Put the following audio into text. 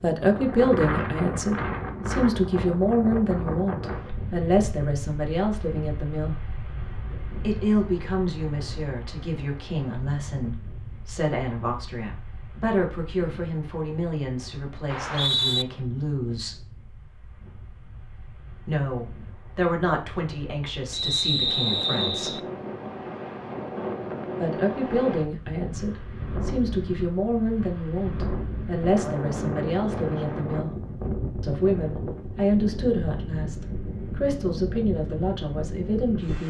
That ugly building, I answered, seems to give you more room than you want, unless there is somebody else living at the mill. It ill becomes you, monsieur, to give your king a lesson, said Anne of Austria. Better procure for him 40 millions to replace those you make him lose. No, there were not 20 anxious to see the King of France. That ugly building, I answered, seems to give you more room than you want, unless there is somebody else living at the mill. Of women, I understood her at last. Crystal's opinion of the lodger was evidently